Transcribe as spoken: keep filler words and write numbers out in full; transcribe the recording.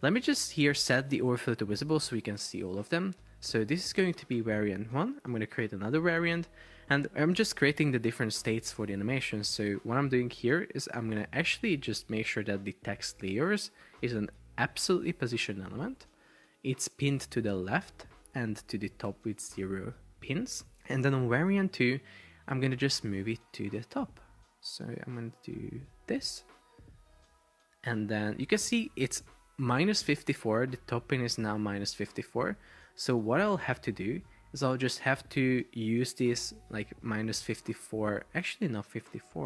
Let me just here set the overflow to visible so we can see all of them. So this is going to be variant one. I'm going to create another variant, and I'm just creating the different states for the animation. So what I'm doing here is I'm going to actually just make sure that the text layers is an absolutely positioned element. It's pinned to the left and to the top with zero pins. And then on variant two, I'm going to just move it to the top. So I'm going to do this. And then you can see it's minus fifty-four. The top pin is now minus fifty-four. So what I'll have to do is I'll just have to use this like minus fifty-four, actually not fifty-four.